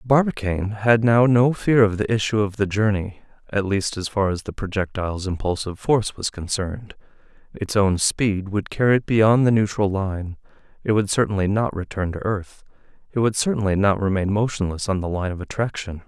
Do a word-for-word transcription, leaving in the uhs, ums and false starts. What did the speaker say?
Barbicane had now no fear of the issue of the journey, at least as far as the projectile's impulsive force was concerned. Its own speed would carry it beyond the neutral line. It would certainly not return to Earth. It would certainly not remain motionless on the line of attraction.